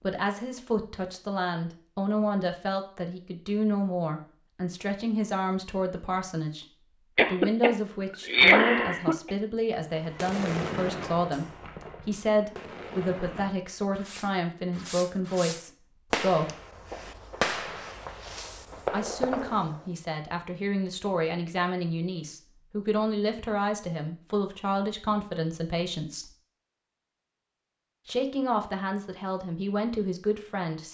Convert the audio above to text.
But as his foot touched the land, Onawandah felt that he could do no more, and stretching his arms towards the parsonage, the windows of which glimmered as hospitably as they had done when he first saw them, he said, with a pathetic sort of triumph in his broken voice, "Go." "I soon come," he said, after hearing the story and examining Eunice, who could only lift her eyes to him, full of childish confidence and patience. Shaking off the hands that held him, he went to his good friend,